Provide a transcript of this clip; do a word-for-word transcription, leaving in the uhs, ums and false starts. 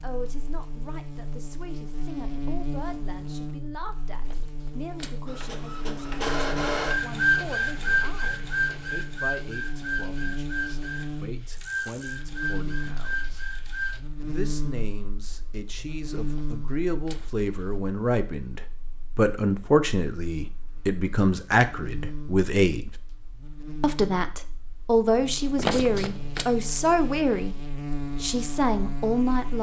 Oh, it is not right that the sweetest singer in all Birdland should be laughed at, merely because she has been scratched one poor little eye. eight by eight to twelve inches. Weight twenty to forty pounds. This names a cheese of agreeable flavor when ripened, but unfortunately it becomes acrid with age. After that, although she was weary, oh so weary, she sang all night long.